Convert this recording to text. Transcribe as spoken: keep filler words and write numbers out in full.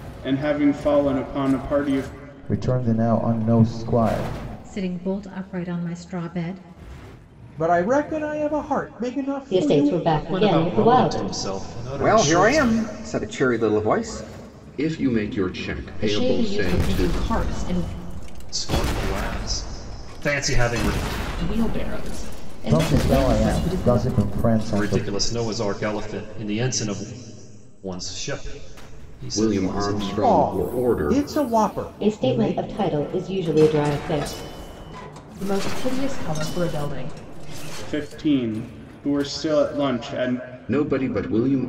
and having fallen upon a party of... Returned the now unknown squire, sitting bolt upright on my straw bed. But I reckon I have a heart big enough for you. The estates were back again with the Wilders. Well, here I am, said a cheery little voice. If you make your check payable, say to... carts and... Smart glass. Fancy having... wheelbarrows. Don't you know I am, gossip from France. A ridiculous Noah's Ark elephant in the ensign of one's ship. William Armstrong or order. It's a whopper. A statement of title is usually a dry affair. The most hideous color for a building. Fifteen, who were still at lunch and... Nobody but William